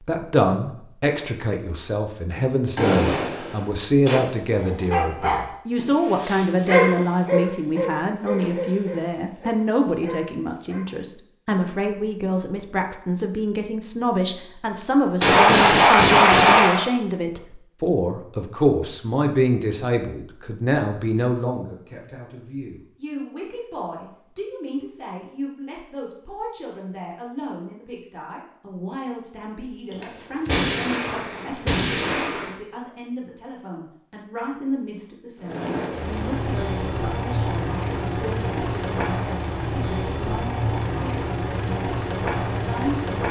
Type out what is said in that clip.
That done, extricate yourself in heaven's name, and we'll see it out together, dear old boy. You saw what kind of a dead and alive meeting we had, only a few there, and nobody taking much interest. I'm afraid we girls at Miss Braxton's have been getting snobbish, and some of us are very ashamed of it. For, of course, my being disabled could now be no longer kept out of view. You wicked boy! Do you mean to say you've left those poor children there alone in the pigsty? A wild stampede and a scramble at the other end of the telephone, and right in the midst of the service.